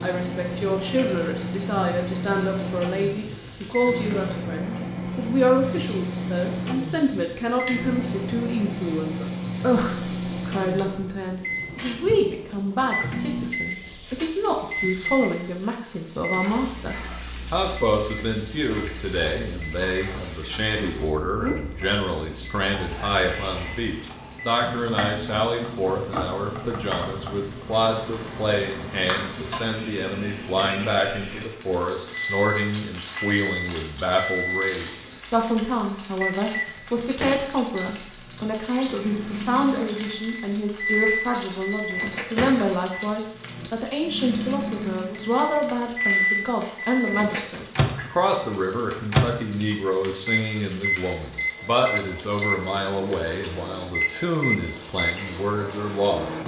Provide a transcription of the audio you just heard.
I respect your chivalrous desire to stand up for a lady who calls you her friend, but we are officials, sir, and sentiment cannot be permitted to influence us." "Ugh!" cried La Fontaine, "if we become bad citizens, it is not through following the maxims of our master." "Houseboats have been few to day, and they of the shanty border have generally stranded high upon the beach. The doctor and I sallied forth in our pajamas, with clods of clay in hand, to send the enemy flying back into the forest, snorting and squealing with baffled rage." La Fontaine, however, was prepared to comfort us, on account of his profound erudition and his irrefragable logic. Remember, likewise, that the ancient philosopher was rather a bad friend of the gods and the magistrates. Across the river a Kentucky negro is singing in the gloaming, but it is over a mile away, and while the tune is playing the words are lost.